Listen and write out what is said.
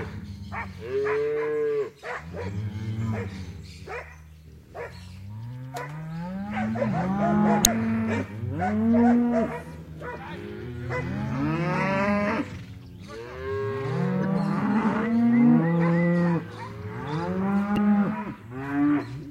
(no speech)